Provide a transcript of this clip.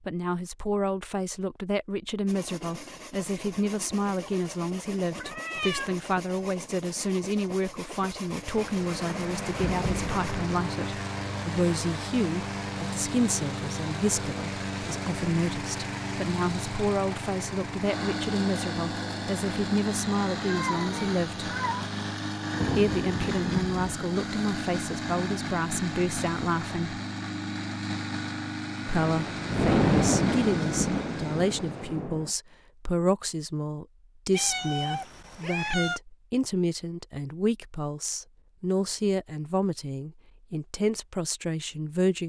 but now his poor old face looked that wretched and miserable, as if he'd never smile again as long as he lived. First thing Father always did as soon as any work or fighting or talking was over was to get out his pipe and light it. The rosy hue of the skin surface on his pillow was often noticed, but now his poor old face looked that wretched and miserable, as if he'd never smile again as long as he lived. Here the impudent young rascal looked in my face as bold as brass and burst out laughing. Colour, faintness, giddiness, dilation of pupils, paroxysmal dyspnea, rapid, intermittent and weak pulse, nausea and vomiting, intense prostration verging